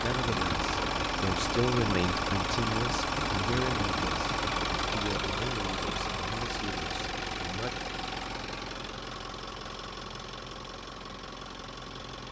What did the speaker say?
Nevertheless, there still remain continuous, coherent movements via the wing angles and hemispheres in much